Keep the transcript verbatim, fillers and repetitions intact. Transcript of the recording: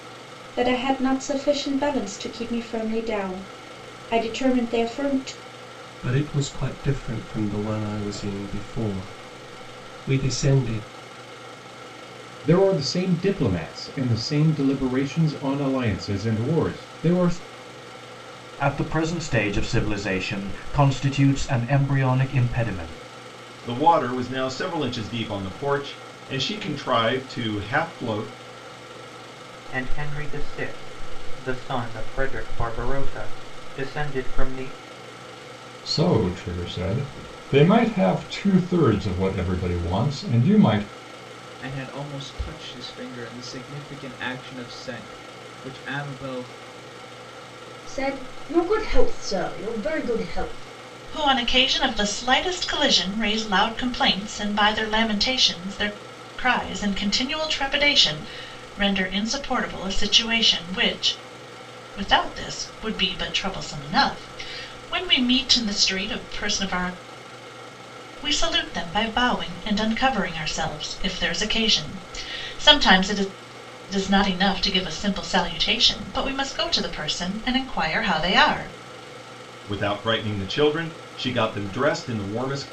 that I had not sufficient balance to keep me firmly down. I determined therefore to... But it was quite different from the one I was in before. We descended. There are the same diplomats and the same deliberations on alliances and wars. There are... At the present stage of civilization constitutes an embryonic impediment. The water was now several inches deep on the porch, and she contrived to half float. And Henry the Sixth, the son of Frederick Barbarossa, descended from the... So, Trigger said, they might have two-thirds of what everybody wants, and you might... And had almost touched his finger in the significant action of scent, which Amabel said, "Your good health, sir, your very good health." Who on occasion of the slightest collision raise loud complaints, and by their lamentations, their cries, and continual trepidation, render insupportable a situation which, without this, would be but troublesome enough. When we meet in the street a person of our... we salute them by bowing and uncovering ourselves, if there is occasion. Sometimes it is, it is not enough to give a simple salutation, but we must go to the person and inquire how they are. Without frightening the children, she got them dressed in the warmest